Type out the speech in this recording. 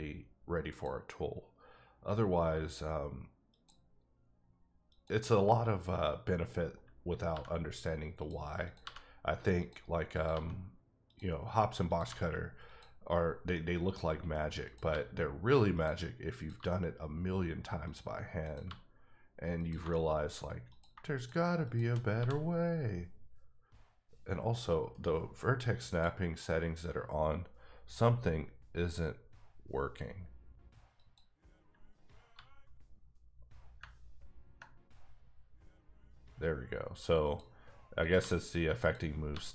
ready for a tool. Otherwise, it's a lot of benefit without understanding the why. I think like you know, hops and box cutter they look like magic, but they're really magic if you've done it a million times by hand and you've realized like there's gotta be a better way. And also the vertex snapping settings that are on, something isn't working. There we go. So I guess it's the affecting moves